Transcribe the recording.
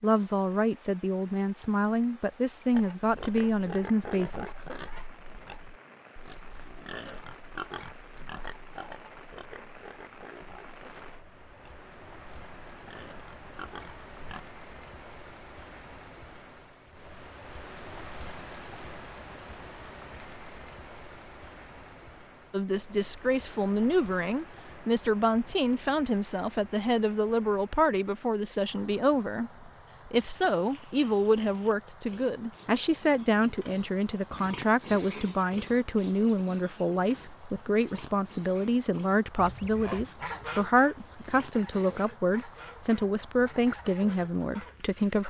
"Love's all right," said the old man, smiling, "but this thing has got to be on a business basis." Of this disgraceful maneuvering, Mr. Bonteen found himself at the head of the Liberal Party before the session be over. If so, evil would have worked to good. As she sat down to enter into the contract that was to bind her to a new and wonderful life, with great responsibilities and large possibilities, her heart, accustomed to look upward, sent a whisper of thanksgiving heavenward. To think of